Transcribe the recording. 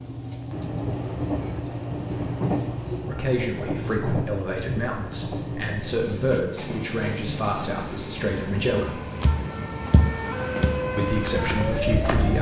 Occasionally frequent elevated mountains, and certain birds which range as far south as the Strait of Magellan. With the exception of a few pretty